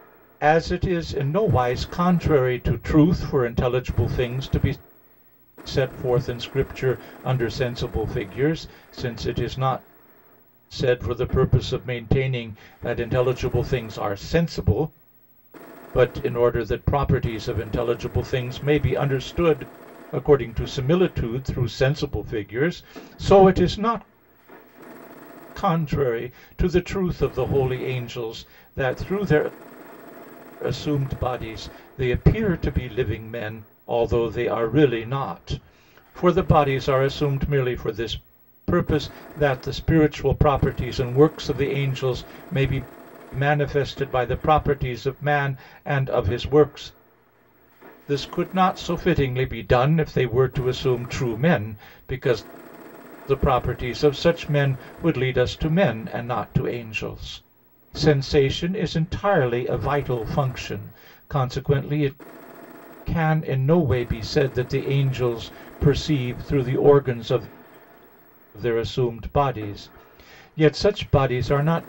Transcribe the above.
As it is in no wise contrary to truth for intelligible things to be set forth in Scripture under sensible figures, since it is not said for the purpose of maintaining that intelligible things are sensible, but in order that properties of intelligible things may be understood according to similitude through sensible figures, so it is not contrary to the truth of the holy angels that through their assumed bodies they appear to be living men, although they are really not. For the bodies are assumed merely for this purpose, that the spiritual properties and works of the angels may be manifested by the properties of man and of his works. This could not so fittingly be done if they were to assume true men, because the properties of such men would lead us to men and not to angels. Sensation is entirely a vital function. Consequently, it can in no way be said that the angels perceive through the organs of their assumed bodies. Yet such bodies are not